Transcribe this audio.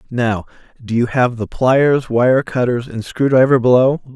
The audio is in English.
Now, do you have the pliers, wire cutters, and screwdriver below?